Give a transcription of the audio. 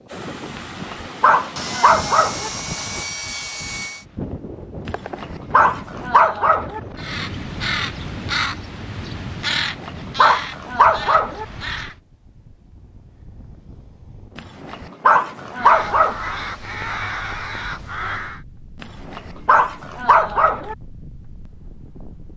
(no speech)